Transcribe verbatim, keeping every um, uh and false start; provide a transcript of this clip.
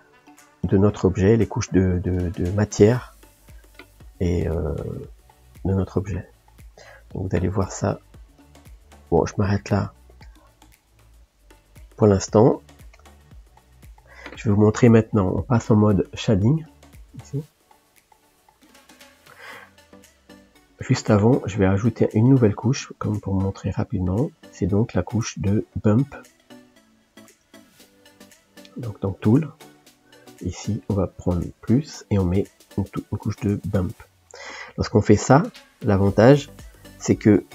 de notre objet, les couches de, de, de matière et euh, de notre objet. Donc vous allez voir ça. Bon, je m'arrête là pour l'instant. Je vais vous montrer maintenant. On passe en mode shading. Ici. Juste avant, je vais ajouter une nouvelle couche, comme pour vous montrer rapidement. C'est donc la couche de bump. Donc dans Tool, ici, on va prendre plus et on met une, une couche de bump. Lorsqu'on fait ça, l'avantage, c'est que